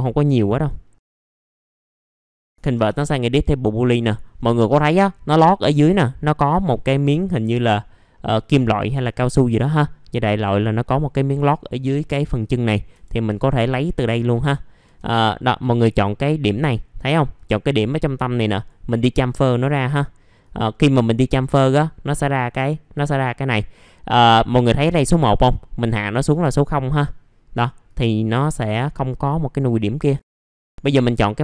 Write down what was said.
không có nhiều quá đâu. Convert nó sang edit table boolean nè. Mọi người có thấy á, nó lót ở dưới nè, nó có một cái miếng hình như là kim loại hay là cao su gì đó ha. Như đại loại là nó có một cái miếng lót ở dưới cái phần chân này, thì mình có thể lấy từ đây luôn ha. Đó, mọi người chọn cái điểm này, thấy không? Chọn cái điểm ở trong tâm này nè, mình đi chamfer nó ra ha. Khi mà mình đi chamfer á, nó sẽ ra cái này. Mọi người thấy đây số 1 không? Mình hạ nó xuống là số 0 ha. Đó, thì nó sẽ không có một cái nùi điểm kia. Bây giờ mình chọn cái